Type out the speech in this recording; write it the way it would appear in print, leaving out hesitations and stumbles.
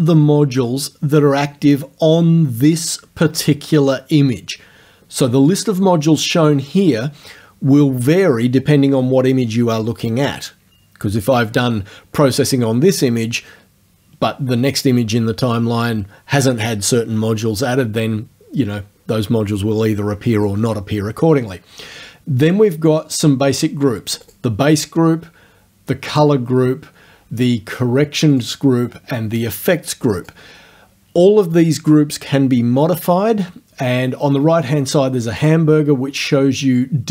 the modules that are active on this particular image. So the list of modules shown here will vary depending on what image you are looking at. Because if I've done processing on this image, but the next image in the timeline hasn't had certain modules added, then, you know, those modules will either appear or not appear accordingly. Then we've got some basic groups: the base group, the color group, the corrections group, and the effects group. All of these groups can be modified, and on the right hand side there's a hamburger which shows you